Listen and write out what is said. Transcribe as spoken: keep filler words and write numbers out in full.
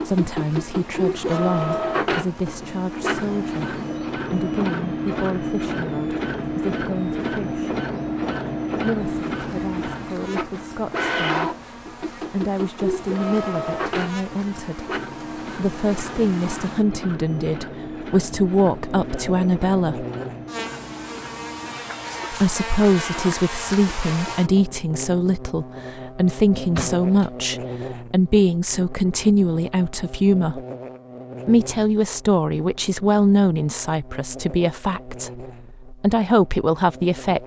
Sometimes he trudged along as a discharged soldier, and again he bore a fishing rod as if going to fish. Millicent had asked for a little Scotch fiord, and I was just in the middle of it when they entered. The first thing Mister Huntingdon did was to walk up to Annabella. I suppose it is with sleeping and eating so little, and thinking so much, and being so continually out of humour. Let me tell you a story which is well known in Cyprus to be a fact, and I hope it will have the effect